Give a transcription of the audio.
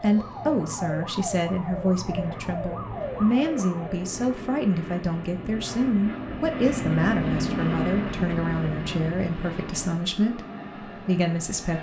And, oh, sir," she said, and her voice began to tremble, "Mamsie will be so frightened if I don't get there soon." "What is the matter?" asked her mother, turning around in her chair, in perfect astonishment. began Mrs. Pepper.